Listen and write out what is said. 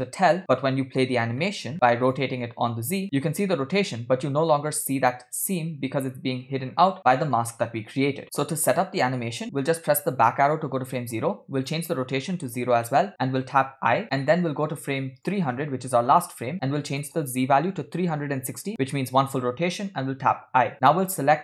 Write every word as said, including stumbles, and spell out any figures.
the tell, but when you play the animation by rotating it on the Z, you can see the rotation, but you no longer see that seam because it's being hidden out by the mask that we created. So to set up the animation, we'll just press the back arrow to go to frame zero. We'll change the rotation to zero as well, and we'll tap I, and then we'll go to frame three hundred, which is our last frame, and we'll change the Z value to three hundred sixty, which means one full rotation, and we'll tap I. Now we'll select